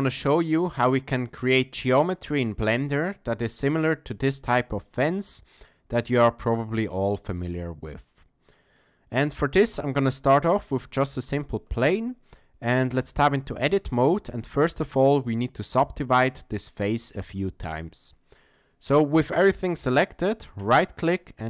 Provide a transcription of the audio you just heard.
I'm going to show you how we can create geometry in Blender that is similar to this type of fence that you are probably all familiar with. And for this, I'm going to start off with just a simple plane, and let's tab into edit mode. And first of all, we need to subdivide this face a few times. So with everything selected, right click and